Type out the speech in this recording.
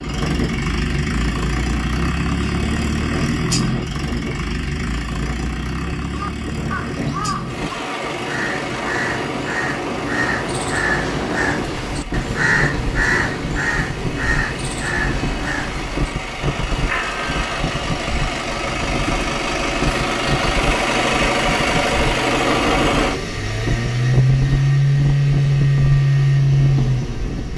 (no speech)